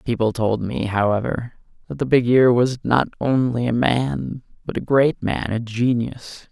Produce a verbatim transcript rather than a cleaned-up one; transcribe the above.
People told me, however, that the big ear was not only a man, but a great man, a genius,